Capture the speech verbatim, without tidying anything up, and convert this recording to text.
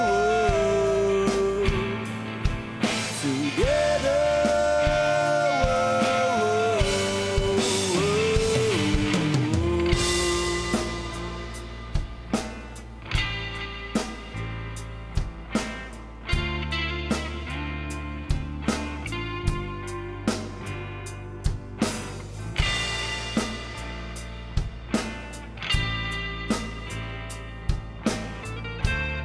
(no speech)